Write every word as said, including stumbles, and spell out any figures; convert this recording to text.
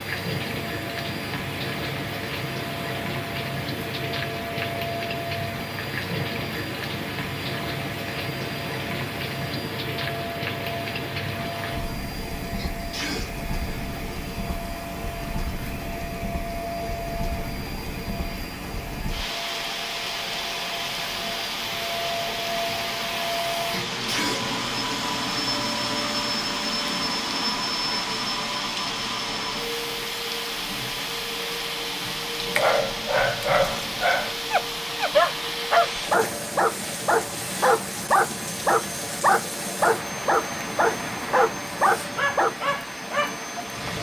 (no speech)